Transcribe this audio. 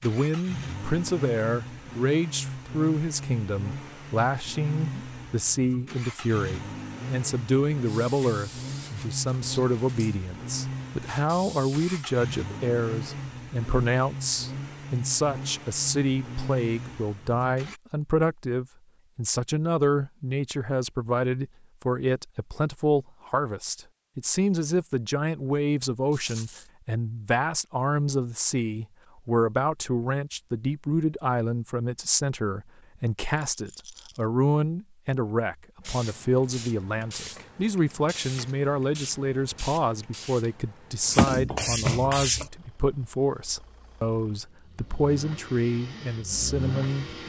The wind, prince of air, raged through his kingdom, lashing the sea into fury, and subduing the rebel earth into some sort of obedience. But how are we to judge of heirs, and pronounce in such a city plague will die unproductive, in such another nature has provided for it a plentiful harvest? It seems as if the giant waves of ocean and vast arms of the sea were about to wrench the deep-rooted island from its center and cast it, a ruin and a wreck, upon the fields of the Atlantic. These reflections made our legislators pause before they could decide on the laws to be put in force. The poison tree and the cinnamon